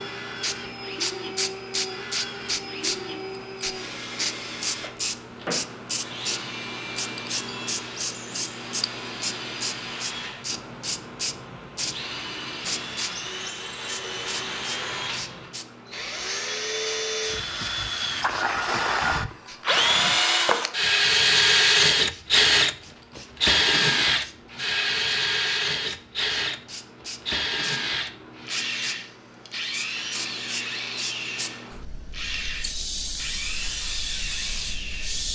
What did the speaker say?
(no speech)